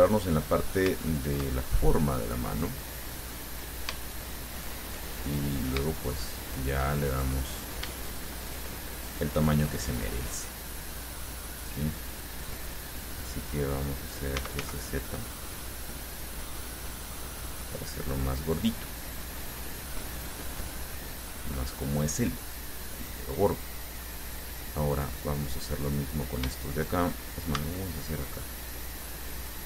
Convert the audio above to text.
en la parte de la forma de la mano y luego pues ya le damos el tamaño que se merece. ¿Sí? Así que vamos a hacer ese Z para hacerlo más gordito, más como es él, pero gordo. Ahora vamos a hacer lo mismo con estos de acá. Es más, vamos a hacer acá